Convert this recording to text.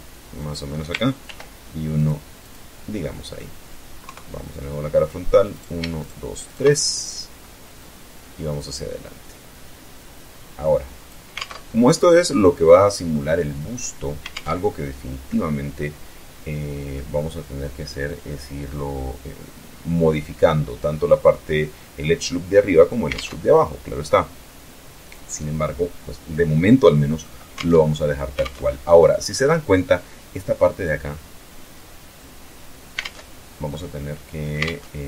más o menos acá, y uno, digamos ahí. Vamos de nuevo a la cara frontal, 1, 2, 3, y vamos hacia adelante. Ahora, como esto es lo que va a simular el busto, algo que definitivamente vamos a tener que hacer es irlo modificando, tanto la parte, el edge loop de arriba como el edge loop de abajo, claro está. Sin embargo, pues de momento al menos lo vamos a dejar tal cual. Ahora, si se dan cuenta, esta parte de acá vamos a tener que